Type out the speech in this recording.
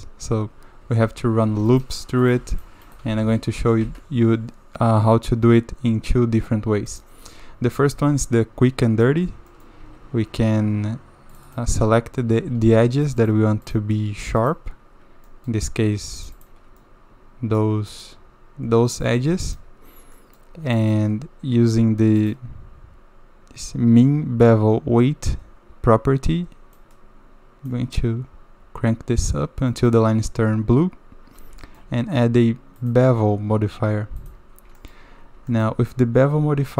So we have to run loops through it, and I'm going to show you how to do it in 2 different ways. The first one is the quick and dirty. We can select the edges that we want to be sharp. In this case, those edges, and using this mean bevel weight property, I'm going to crank this up until the lines turn blue and add a bevel modifier. Now with the bevel modifier,